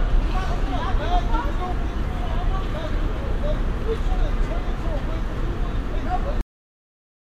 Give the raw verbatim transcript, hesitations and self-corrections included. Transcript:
(no speech)